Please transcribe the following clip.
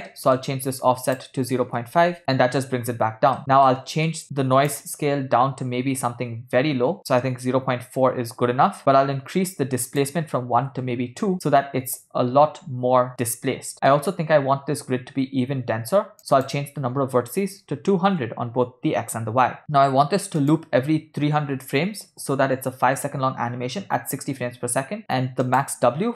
So I'll change this offset to 0.5 and that just brings it back down. Now I'll change the noise scale down to maybe something very low. So I think 0.4 is good enough, but I'll increase the displacement from 1 to maybe 2 so that it's a lot more displaced. I also think I want this grid to be even denser. So I'll change the number of vertices to 200 on both the X and the Y. Now I want this to loop every 300 frames so that it's a 5-second long animation at 60 frames per second. And the max W